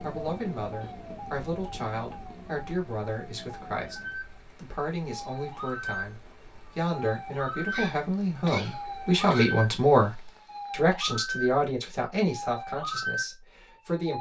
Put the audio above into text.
Our beloved Mother, our little child, our dear brother is with Christ. The parting is only for a time. Yonder, in our beautiful heavenly home, we shall meet once more. Directions to the audience without any self-consciousness. For the